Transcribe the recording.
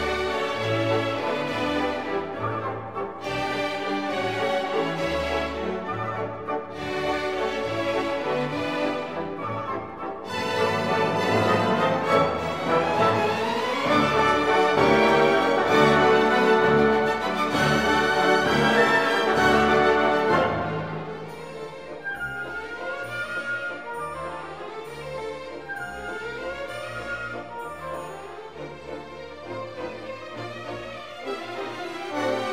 (no speech)